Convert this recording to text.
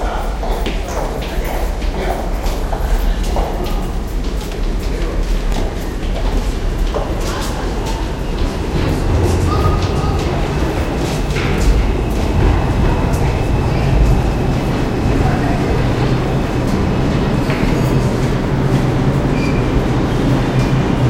(no speech)